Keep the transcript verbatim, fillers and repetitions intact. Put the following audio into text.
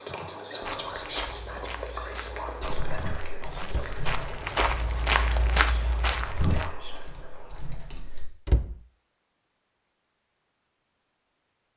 (no speech)